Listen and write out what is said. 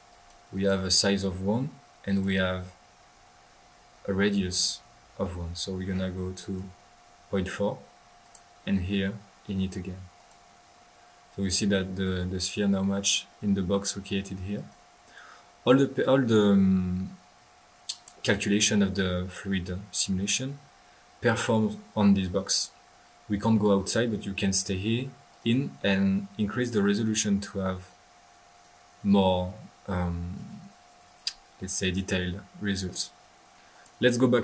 we have a size of 1 and we have a radius of 1. So we're gonna go to 0.4 and here init again. So we see that the sphere now match in the box we created here. All the calculation of the fluid simulation performs on this box. We can't go outside, but you can stay here in and increase the resolution to have more, let's say, detailed results. Let's go back